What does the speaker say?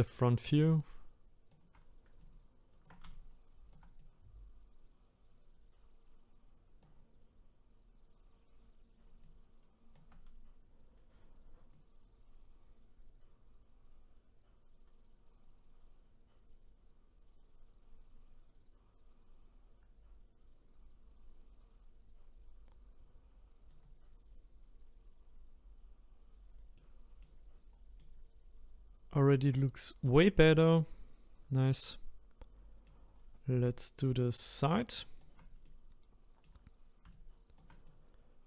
the front view. Already looks way better. Nice. Let's do the side.